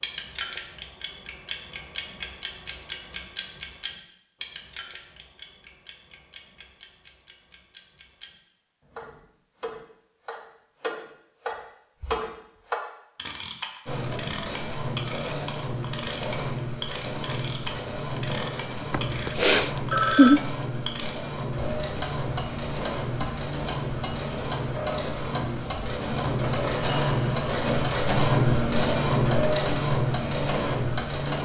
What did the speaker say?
(no speech)